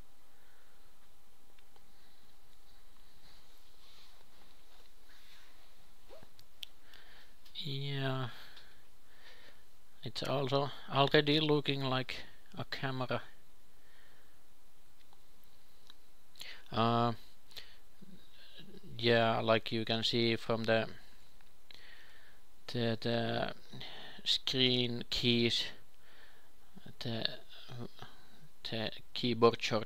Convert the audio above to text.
Yeah, it's also already looking like a camera. Yeah, like you can see from the screen keys, the keyboard shortcut